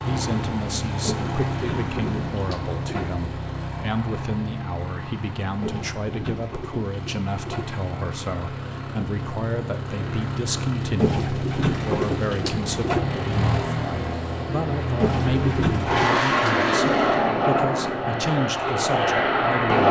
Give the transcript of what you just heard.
These intimacies quickly became horrible to him, and within the hour he began to try to get up courage enough to tell her so, and require that they be discontinued, or very considerably modified. But I thought maybe the week wouldn't pass, because I changed the subject right away.